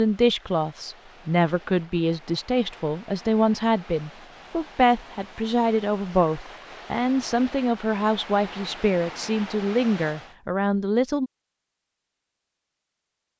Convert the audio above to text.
and dishcloths never could be as distasteful as they once had been, for Beth had presided over both, and something of her housewifely spirit seemed to linger around the little